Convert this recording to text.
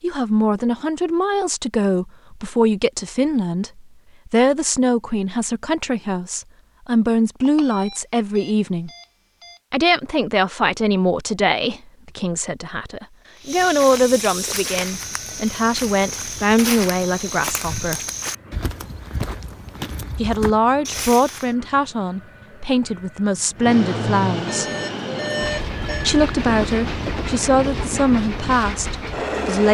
You have more than 100 miles to go before you get to Finland. There the Snow Queen has her country house and burns blue lights every evening. I don't think they'll fight any more today, the king said to Hatter. Go and order the drums to begin. And Hatter went, bounding away like a grasshopper. He had a large, broad-brimmed hat on, painted with the most splendid flowers. She looked about her. She saw that the summer had passed. It was late